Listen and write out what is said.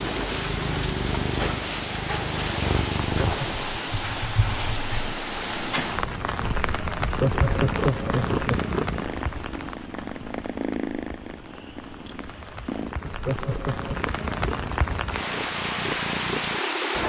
(no speech)